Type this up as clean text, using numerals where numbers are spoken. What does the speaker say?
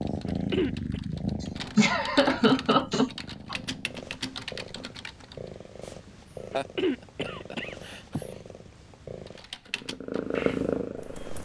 (no speech)